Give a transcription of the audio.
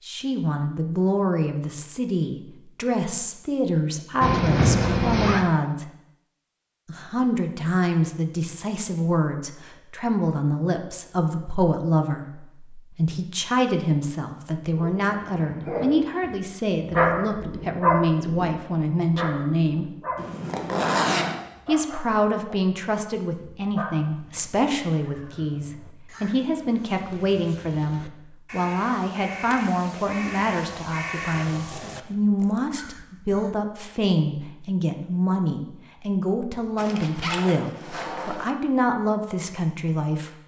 She wanted the glory of the city, dress, theatres, operas, promenades. 100 times the decisive words trembled on the lips of the poet lover, and he chided himself that they were not uttered. I need hardly say that I looked at Romayne's wife when I mentioned the name. He is proud of being trusted with anything, especially with keys, and he has been kept waiting for them, while I had far more important matters to occupy me. You must build up fame and get money and go to London to live, for I do not love this country life.